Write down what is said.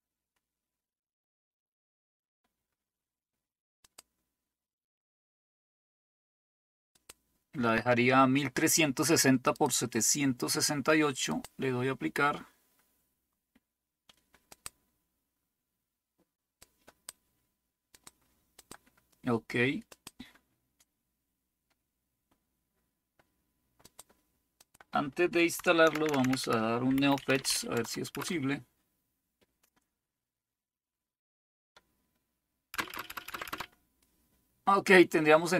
La dejaría a 1360 por 768. Le doy a aplicar. Ok. Antes de instalarlo vamos a dar un NeoFetch a ver si es posible. Ok, tendríamos